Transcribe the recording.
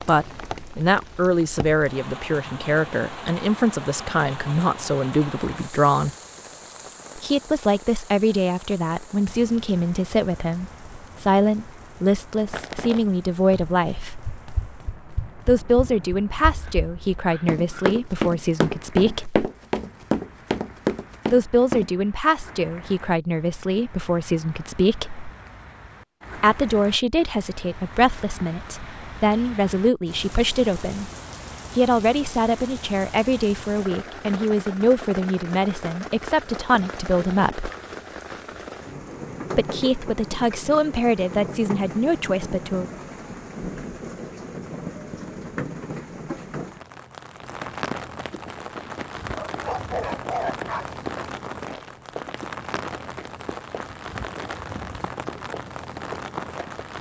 But, in that early severity of the Puritan character, an inference of this kind could not so indubitably be drawn. Keith was like this every day after that, when Susan came in to sit with him. Silent, listless, seemingly devoid of life. "Those bills are due and past due," he cried nervously, before Susan could speak. "Those bills are due and past due," he cried nervously, before Susan could speak. At the door she did hesitate a breathless minute. Then, resolutely, she pushed it open. He had already sat up in a chair every day for a week, and he was in no further need of medicine, except a tonic to build him up. But Keith, with a tug so imperative that Susan had no choice but to